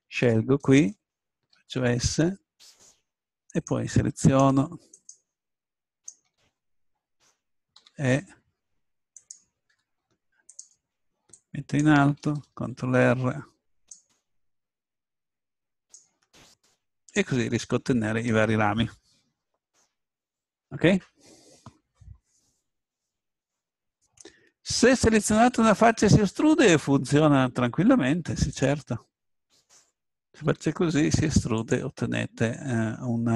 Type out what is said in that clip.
scelgo qui, faccio S e poi seleziono e metto in alto, CTRL R e così riesco a ottenere i vari rami. Ok? Se selezionate una faccia si estrude funziona tranquillamente, sì certo. Se faccio così si estrude, ottenete un